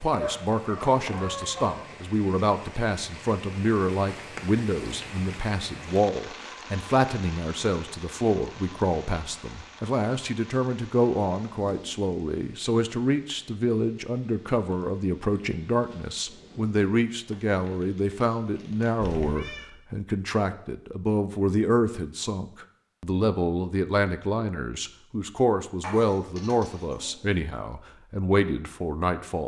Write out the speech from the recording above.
Twice, Barker cautioned us to stop as we were about to pass in front of mirror-like windows in the passage wall, and flattening ourselves to the floor, we crawled past them. At last, he determined to go on quite slowly, so as to reach the village under cover of the approaching darkness. When they reached the gallery, they found it narrower and contracted above where the earth had sunk, the level of the Atlantic liners, whose course was well to the north of us, anyhow, and waited for nightfall.